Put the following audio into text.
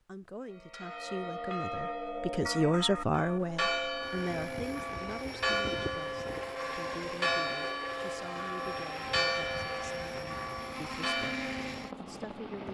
I'm going to talk to you like a mother, because yours are far away, and there are things that mothers can do best. They do their duty. She solemnly began in the depths of the silent night. Stuffing your